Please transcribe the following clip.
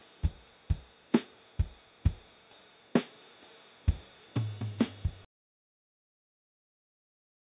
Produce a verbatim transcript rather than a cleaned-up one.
(no speech)